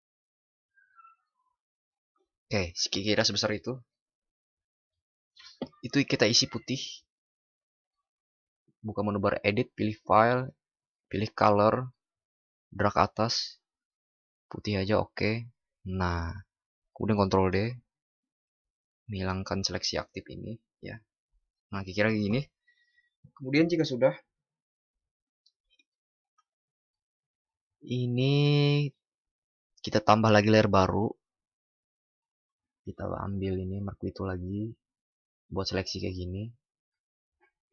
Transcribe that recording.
Oke, kira sebesar itu. Itu kita isi putih. Buka menu bar edit, pilih file, pilih color, drag atas, putih aja, oke. Nah, kemudian Ctrl D, menghilangkan seleksi aktif ini, ya. Nah, kira-kira gini. Kemudian jika sudah, ini kita tambah lagi layer baru. Kita ambil ini, mark itu lagi, buat seleksi kayak gini.